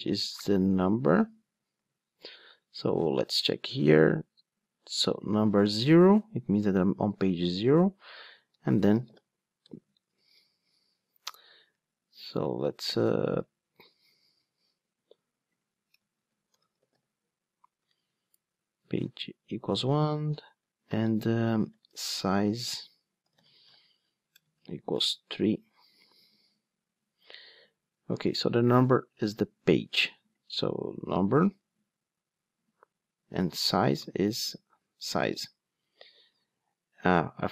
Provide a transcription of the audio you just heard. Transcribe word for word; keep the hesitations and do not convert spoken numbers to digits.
is the number. So let's check here. So number zero, it means that I'm on page zero, and then so let's uh, page equals one, and um, size equals three. Okay, so the number is the page, so number, and size is size. Uh, I